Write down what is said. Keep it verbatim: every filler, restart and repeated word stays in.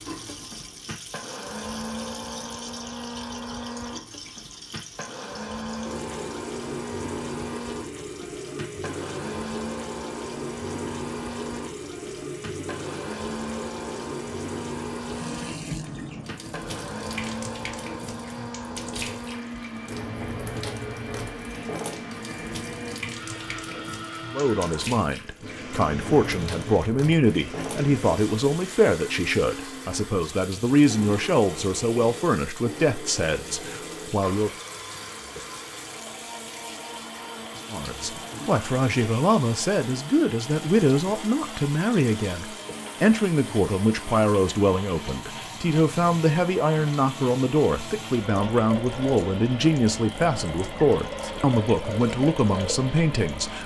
On his mind. Kind fortune had brought him immunity, and he thought it was only fair that she should. I suppose that is the reason your shelves are so well furnished with death's heads, while your... What Fra Girolamo said is good as that widows ought not to marry again. Entering the court on which Piero's dwelling opened, Tito found the heavy iron knocker on the door thickly bound round with wool and ingeniously fastened with cords. On the book and went to look among some paintings,